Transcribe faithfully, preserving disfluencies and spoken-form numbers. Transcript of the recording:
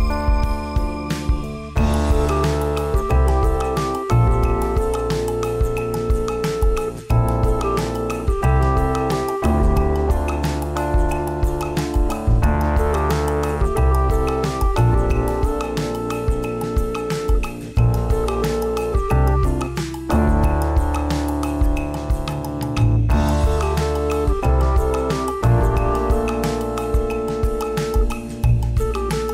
(no speech)